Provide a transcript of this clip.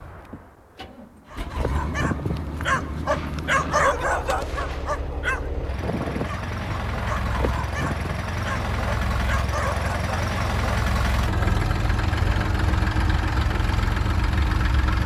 (no speech)